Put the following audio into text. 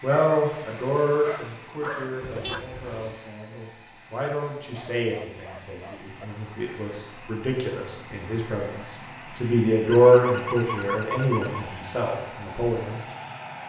Well, adore of course you're an ultra fan. Why don't you say anything? Said he, as if it was ridiculous in his presence to be the adorer and courtier of anyone but himself, Napoleon.